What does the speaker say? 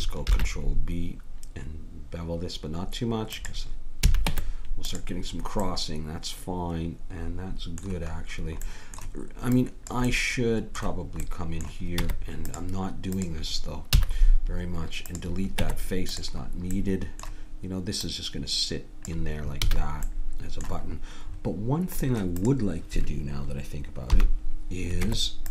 Let's go Control B and bevel this, but not too much, because we'll start getting some crossing. That's fine, and that's good actually. I mean, I should probably come in here, and I'm not doing this though very much, and delete that face. It's not needed. You know, this is just going to sit in there like that as a button. But one thing I would like to do now that I think about it is